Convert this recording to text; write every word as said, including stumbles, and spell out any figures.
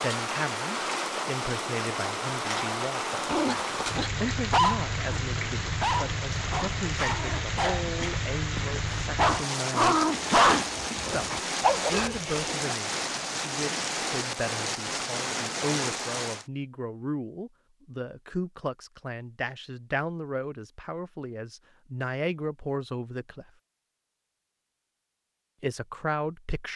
Benicam impersonated by Henry B. Walker, enters not as an exhibit, but as representing the whole Anglo-Saxon mind. So, in The Birth of a Nation, which could better be called the overthrow of Negro rule, the Ku Klux Klan dashes down the road as powerfully as Niagara pours over the cliff. Is a crowd picture